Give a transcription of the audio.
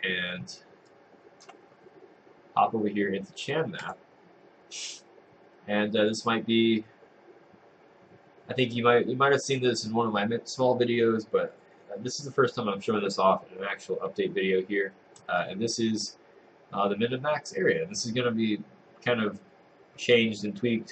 and hop over here into ChanMap. And this might be, I think you might have seen this in one of my small videos, but this is the first time I'm showing this off in an actual update video here. And this is the min and max area. This is going to be kind of changed and tweaked